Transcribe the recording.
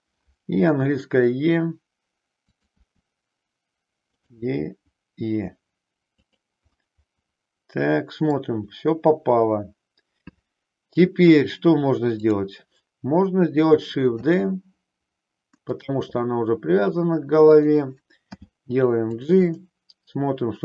И английское Е. Е. Так, смотрим. Все попало. Теперь что можно сделать? Можно сделать Shift-D, потому что она уже привязана к голове. Делаем G. Смотрим, что